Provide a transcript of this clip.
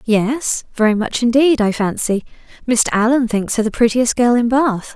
Yes, very much indeed, I fancy. Mr. Allen thinks her the prettiest girl in Bath.